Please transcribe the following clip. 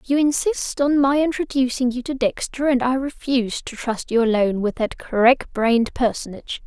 You insist on my introducing you to Dexter, and I refuse to trust you alone with that correct-brained personage.